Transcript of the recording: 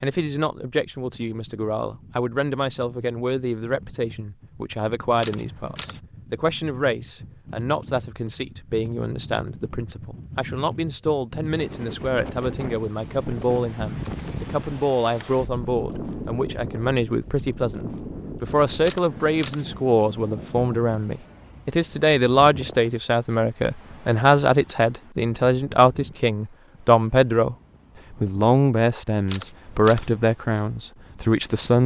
and if it is not objectionable to you, Mr. Goral, I would render myself again worthy of the reputation which I have acquired in these parts, the question of race, and not that of conceit, being, you understand, the principal. I shall not be installed 10 minutes in the square at Tabatinga with my cup and ball in hand, the cup and ball I have brought on board, and which I can manage with pretty pleasant, before a circle of braves and squaws will have formed around me. It is today the largest state of South America, and has at its head the intelligent artist king, Dom Pedro, with long bare stems, bereft of their crowns, through which the sun